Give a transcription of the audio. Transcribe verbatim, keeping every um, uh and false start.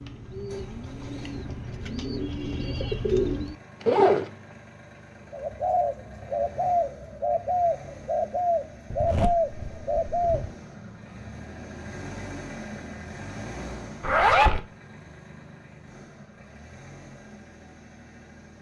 (no speech)